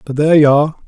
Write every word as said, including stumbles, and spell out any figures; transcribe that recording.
But there you are.